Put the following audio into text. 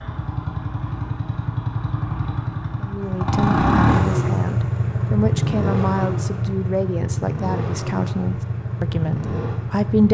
really dimple in his hand, from which came a mild, subdued radiance like that of his countenance. Argument. I've been